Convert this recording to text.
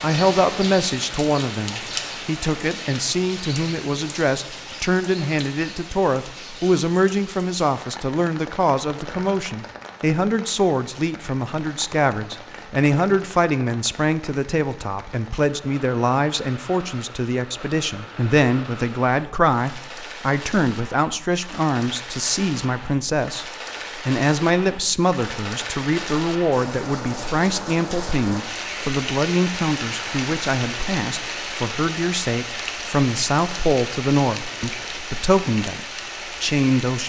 I held out the message to one of them. He took it, and seeing to whom it was addressed, turned and handed it to Torith, who was emerging from his office to learn the cause of the commotion. 100 swords leaped from 100 scabbards, and 100 fighting men sprang to the tabletop and pledged me their lives and fortunes to the expedition. And then, with a glad cry, I turned with outstretched arms to seize my princess, and as my lips smothered hers, to reap the reward that would be thrice ample payment for the bloody encounters through which I had passed for her dear sake from the South Pole to the North, betokened that chained ocean.